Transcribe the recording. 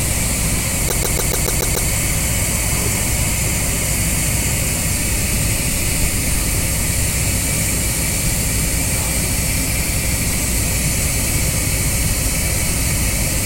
(no speech)